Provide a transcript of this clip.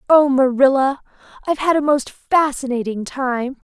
Oh, Marilla, I've had a most fascinating time.